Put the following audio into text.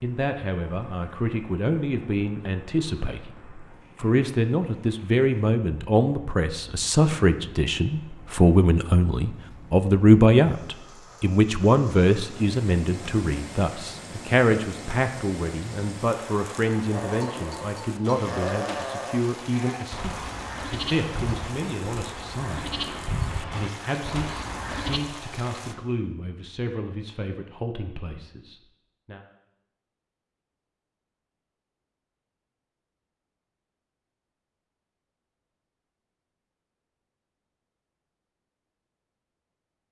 In that, however, our critic would only have been anticipating. For is there not at this very moment on the press a suffrage edition, for women only, of the Rubaiyat, in which one verse is amended to read thus: "The carriage was packed already, and but for a friend's intervention, I could not have been able to secure even a seat." His death was to many an honest sign, and his absence seemed to cast a gloom over several of his favourite halting places. Now,